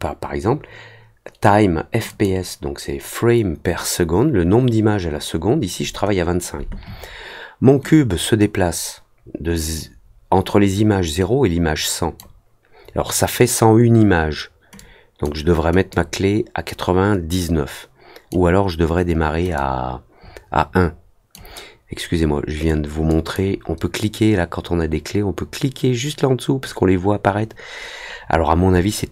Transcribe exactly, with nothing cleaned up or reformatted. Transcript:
par, par exemple, time F P S, donc c'est frame per seconde, le nombre d'images à la seconde. Ici, je travaille à vingt-cinq. Mon cube se déplace de entre les images zéro et l'image cent. Alors, ça fait cent une images. Donc, je devrais mettre ma clé à quatre-vingt-dix-neuf. Ou alors, je devrais démarrer à, à un. Excusez-moi, je viens de vous montrer. On peut cliquer, là, quand on a des clés, on peut cliquer juste là en dessous, parce qu'on les voit apparaître. Alors, à mon avis, c'est